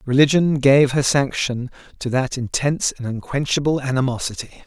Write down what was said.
Religion gave her sanction to that intense and unquenchable animosity.